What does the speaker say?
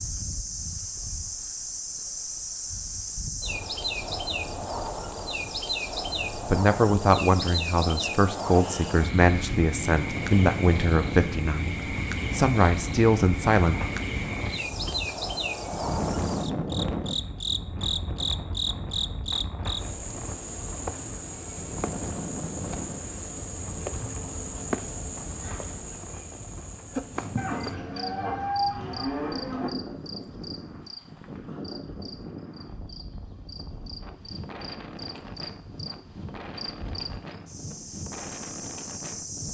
But never without wondering how those first gold seekers managed the ascent in that winter of '59. Sunrise steals in silence.